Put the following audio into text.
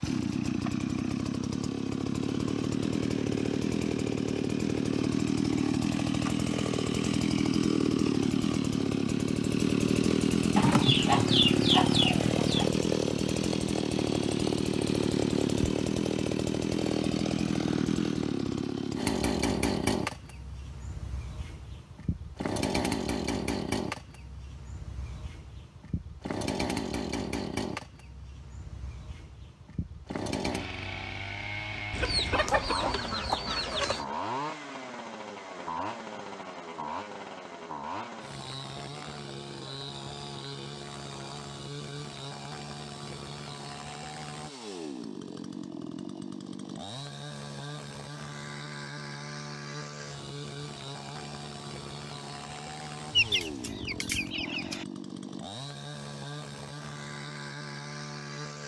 (no speech)